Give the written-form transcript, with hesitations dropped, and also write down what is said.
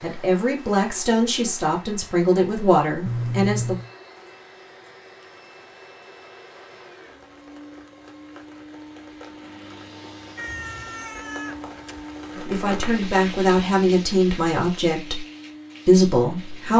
At every black stone she stopped and sprinkled it with water, and as the if I turned back without having attained my object visible, how